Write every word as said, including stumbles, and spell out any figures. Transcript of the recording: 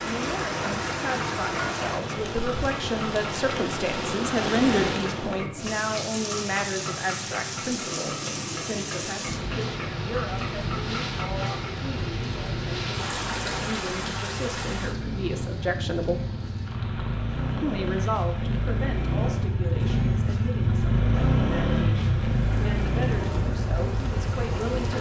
Yeah, I'm satisfying ourselves with the reflection that circumstances have rendered these points now only matters of abstract principle, since the pacification of Europe has removed all opportunities of enabled for England to persist in her previous objectionable only resolved to prevent all stipulations admitting such a right of navigation, and the better to do so, he was quite willing to